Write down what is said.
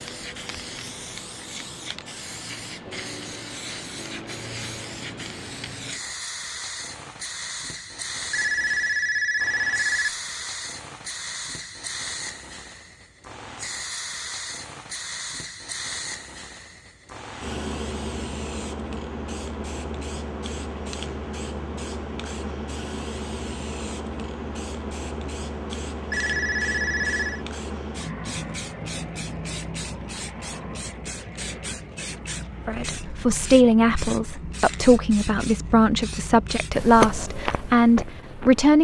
For stealing apples, stopped talking about this branch of the subject at last, and, returning